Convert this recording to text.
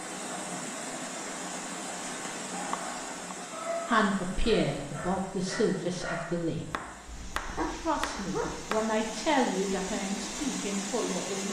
Hand appeared above the surface of the lake. Trust me when I tell you that I am speaking for your own